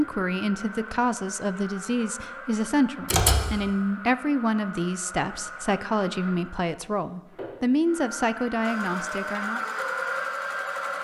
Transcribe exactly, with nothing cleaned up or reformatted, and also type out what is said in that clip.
Inquiry into the causes of the disease is essential, and in every one of these steps, psychology may play its role. The means of psychodiagnostic are not